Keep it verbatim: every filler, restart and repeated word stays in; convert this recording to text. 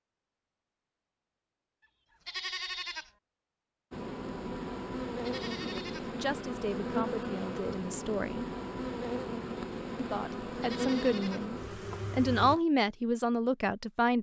Just as David Copperfield did in the story. Thought had some good in him, and in all he met he was on the lookout to find